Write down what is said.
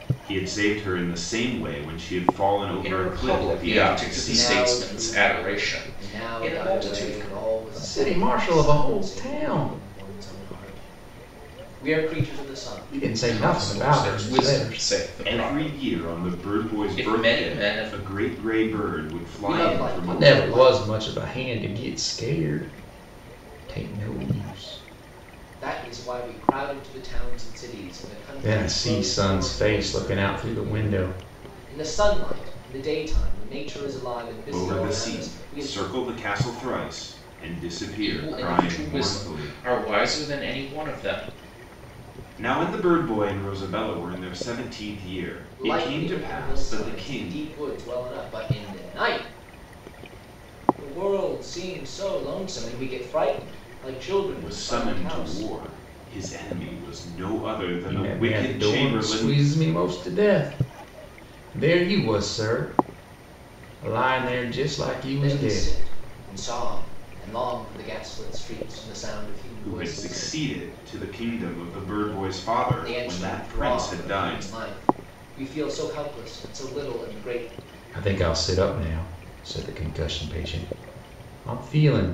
He had saved her in the same way when she had fallen over a cliff. The object of the statesman's adoration in a multitude. The city marshal of a whole town. We are creatures of the sun. You didn't say nothing about it. Every year on the bird boy's birthday, a great gray bird would fly in from I never was much of a hand to get scared. Take no use. That is why we crowd into the towns and cities. Then I see Son's face looking out through the window. In the sunlight, in the daytime, when nature is alive and busy over the sea, we circle the castle thrice and disappear, crying mournfully. Are wiser than any one of them. Now when the bird boy and Rosabella were in their 17th year, it came to pass that the king... Deep woods well enough, but in the night, the world seems so lonesome and we get frightened, like children. Was summoned to war. His enemy was no other than a wicked chamberlain. Squeezes me most to death. There you was, sir, lying there just like you was dead. And saw and longed for the gaslit streets and the sound of human who had succeeded to the kingdom of the bird boy's father when that prince had died. We feel so helpless and so little and great. I think I'll sit up now, said the concussion patient. I'm feeling